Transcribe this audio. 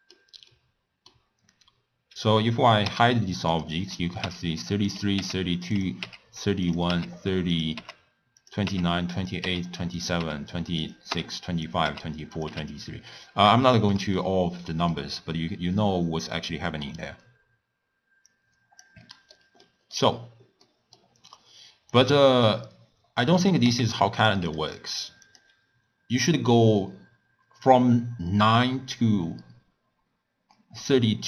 So if I hide these objects, you can see 33, 32, 31, 30, 29, 28, 27, 26, 25, 24, 23. I'm not going to all of the numbers, but you know what's actually happening there. So, but I don't think this is how calendar works. You should go from 9 to 32.